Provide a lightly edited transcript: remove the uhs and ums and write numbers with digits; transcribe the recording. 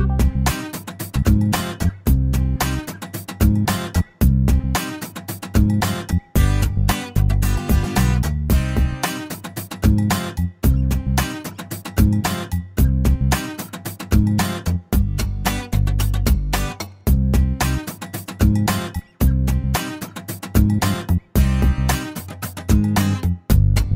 (no speech)